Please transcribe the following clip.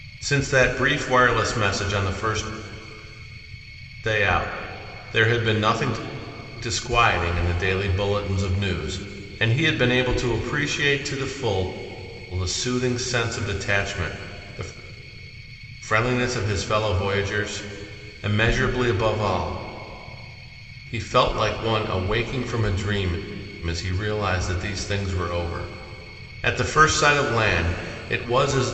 Since that brief wireless message on the first day out, there had been nothing disquieting in the daily bulletins of news, and he had been able to appreciate to the full the soothing sense of detachment, the friendliness of his fellow voyagers. Immeasurably above all, he felt like one awaking from a dream as he realized that these things were over. At the first sight of land, it was as